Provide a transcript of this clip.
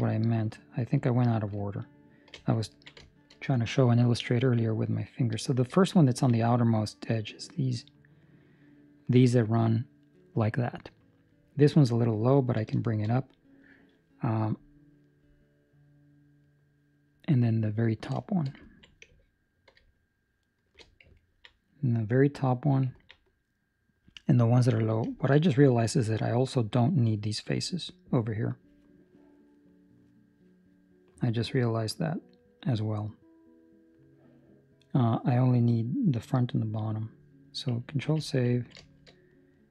what I meant. I think I went out of order. I was trying to show and illustrate earlier with my finger. So the first one that's on the outermost edge is these that run like that. This one's a little low, but I can bring it up. And then the very top one. And the very top one. And the ones that are low. What I just realized is that I also don't need these faces over here. I just realized that as well. I only need the front and the bottom. So Control Save.